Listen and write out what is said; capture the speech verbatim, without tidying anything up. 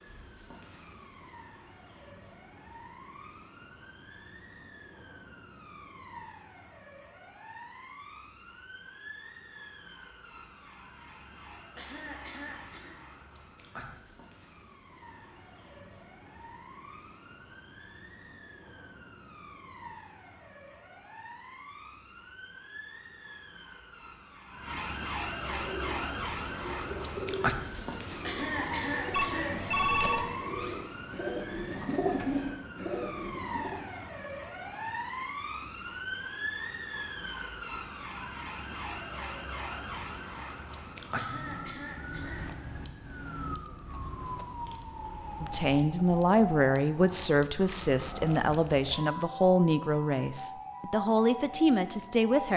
Obtained in the library would serve to assist in the elevation of the whole Negro race. The Holy Fatima to stay with her.